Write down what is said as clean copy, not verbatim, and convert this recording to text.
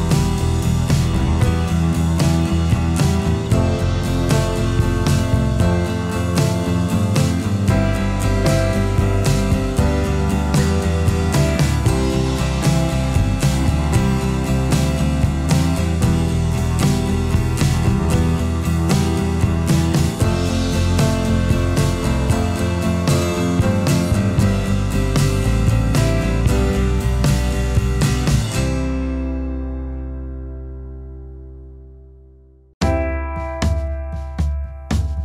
(no speech)